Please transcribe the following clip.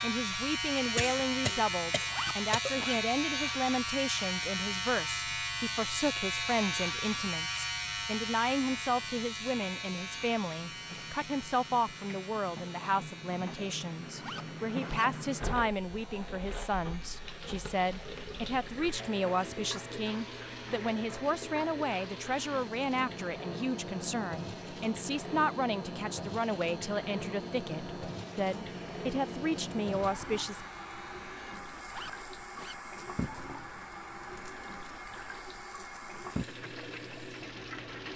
and his weeping and wailing redoubled. And after he had ended his lamentations and his verse, he forsook his friends and intimates, and denying himself to his women and his family, cut himself off from the world in the house of lamentations, where he passed his time in weeping for his sons. She said, "It hath reached me, O auspicious king, that when his horse ran away, the treasurer ran after it in huge concern, and ceased not running to catch the runaway till it entered a thicket. That it hath reached me, O auspicious